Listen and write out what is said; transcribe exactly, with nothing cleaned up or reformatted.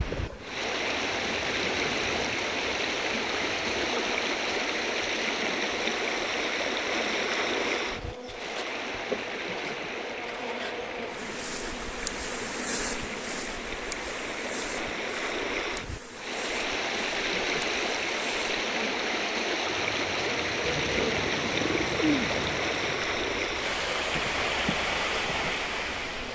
(no speech)